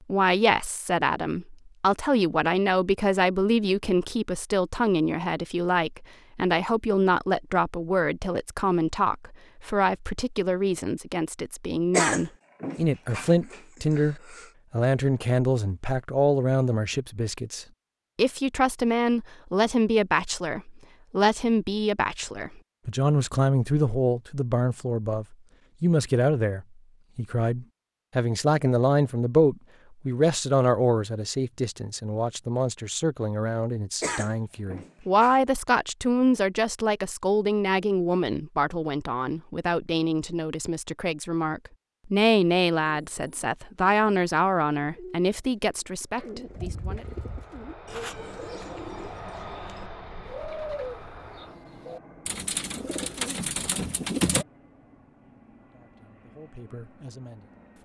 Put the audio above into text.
"Why, yes," said Adam. "I'll tell you what I know, because I believe you can keep a still tongue in your head if you like, and I hope you'll not let drop a word till it's common talk, for I've particular reasons against its being known." In it are flint, tinder, a lantern, candles, and packed all around them are ship's biscuits. "If you trust a man, let him be a bachelor. Let him be a bachelor." But John was climbing through the hole to the barn floor above. "You must get out of there," he cried. Having slackened the line from the boat, we rested on our oars at a safe distance and watched the monster circling around in its dying fury. "Why, the Scotch tunes are just like a scolding, nagging woman," Bartle went on, without deigning to notice Mr. Craig's remark. "Nay, nay, lad," said Seth. "Thy honour's our honour, and if thee get'st respect, thee'st won it." The whole paper as amended.